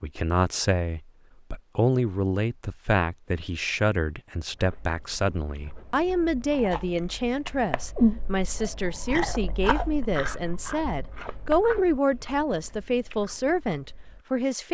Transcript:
We cannot say, but only relate the fact that he shuddered and stepped back suddenly. I am Medea the Enchantress. My sister Circe gave me this and said, "Go and reward Talus the faithful servant for his